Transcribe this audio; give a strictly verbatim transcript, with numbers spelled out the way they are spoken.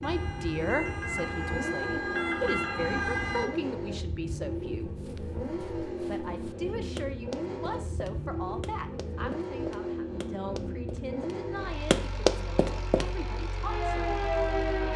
My dear, said he to his lady, it is very provoking that we should be so few. But I do assure you it was so for all that. I would think I'll have. Don't pretend to deny it. It's no everybody talks about it.